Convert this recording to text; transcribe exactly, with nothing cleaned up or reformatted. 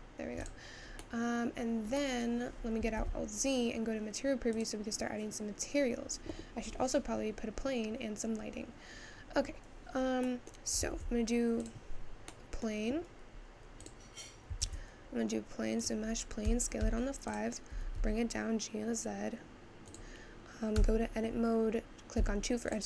There we go. Um, and then let me get out Alt Z and go to material preview so we can start adding some materials. I should also probably put a plane and some lighting. Okay, um, so I'm going to do plane. I'm going to do plane, so mesh plane, scale it on the five, bring it down G L Z, um, go to edit mode, click on two for edge